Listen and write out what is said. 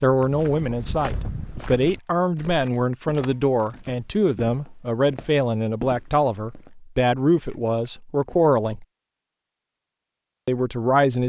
There were no women in sight, but 8 armed men were in front of the door, and 2 of them, a red Falin and a black Tolliver, bad Rufe it was, were quarreling. They were to rise in